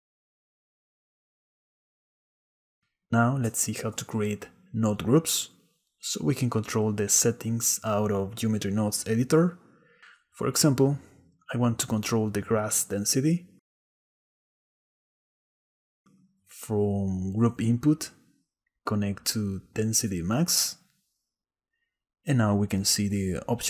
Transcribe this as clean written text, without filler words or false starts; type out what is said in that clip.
Now let's see how to create node groups, so we can control the settings out of Geometry Nodes editor. For example, I want to control the grass density. From group input, connect to density max. And now we can see the options